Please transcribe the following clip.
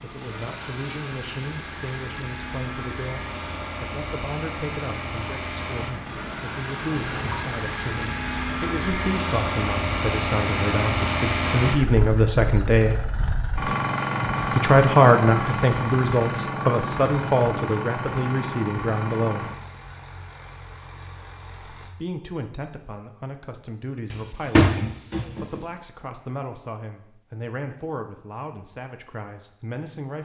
If it was not for losing the machine, the Englishman explained to the girl, "But let the bonder take it up and get the score, as he will do inside of 2 minutes." It was with these thoughts in mind that Usagi lay down to sleep in the evening of the second day. He tried hard not to think of the results of a sudden fall to the rapidly receding ground below. Being too intent upon the unaccustomed duties of a pilot, but the blacks across the meadow saw him, and they ran forward with loud and savage cries, menacing rifles.